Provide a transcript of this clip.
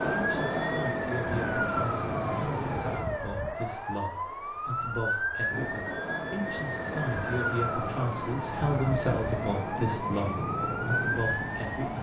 Ancient society of the upper classes held themselves above this law. That's above every